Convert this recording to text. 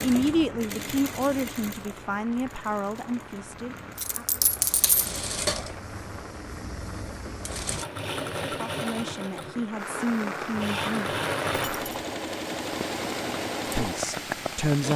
Immediately the king ordered him to be finely apparelled and feasted. Proclamation that he had seen the king drink. Prince, turns out